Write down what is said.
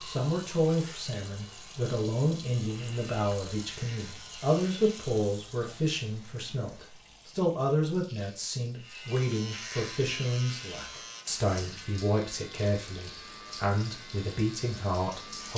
Some were trolling for salmon, with a lone Indian in the bow of each canoe. Others with poles were fishing for smelt. Still others with nets seemed waiting for fisherman's luck. Stone, he wiped it carefully, and with a beating heart